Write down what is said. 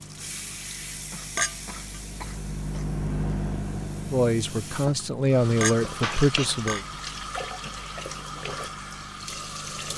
Employees were constantly on the alert for purchasable